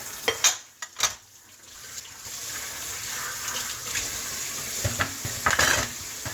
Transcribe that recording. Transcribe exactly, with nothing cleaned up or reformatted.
(no speech)